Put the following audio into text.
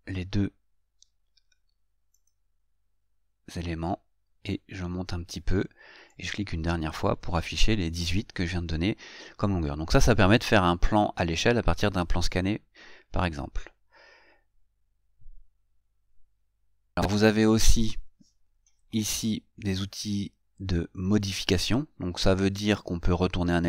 les deux éléments et je monte un petit peu et je clique une dernière fois pour afficher les 18 que je viens de donner comme longueur. Donc ça permet de faire un plan à l'échelle à partir d'un plan scanné par exemple. Alors vous avez aussi ici des outils de modification, donc ça veut dire qu'on peut retourner un